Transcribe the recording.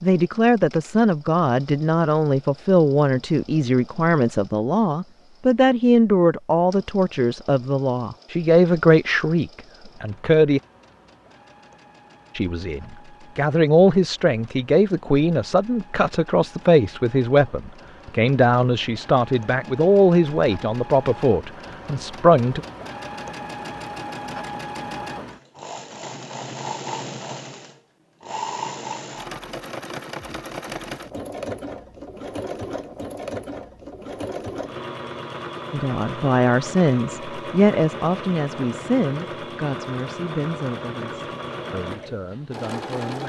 They declared that the Son of God did not only fulfill one or two easy requirements of the law, but that he endured all the tortures of the law. She gave a great shriek, and Curdie she was in. Gathering all his strength, he gave the Queen a sudden cut across the face with his weapon, came down as she started back with all his weight on the proper foot, and sprung to... God by our sins. Yet as often as we sin, God's mercy bends over us. A return to Dunfermline.